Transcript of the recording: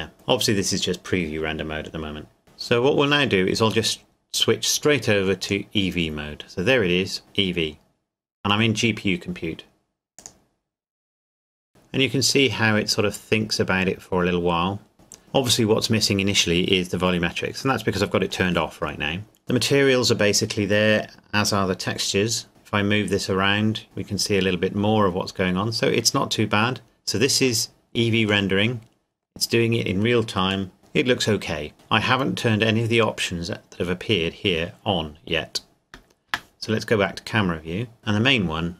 Obviously this is just preview random mode at the moment. So what we'll now do is I'll just switch straight over to EV mode. So there it is, EV. And I'm in GPU compute. And you can see how it sort of thinks about it for a little while. Obviously what's missing initially is the volumetrics, and that's because I've got it turned off right now. The materials are basically there, as are the textures. If I move this around, we can see a little bit more of what's going on. So it's not too bad. So this is EV rendering. It's doing it in real time. It looks okay. I haven't turned any of the options that have appeared here on yet. So let's go back to camera view. And the main one